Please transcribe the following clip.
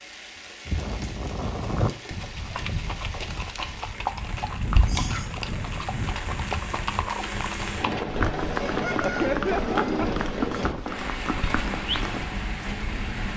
(no speech)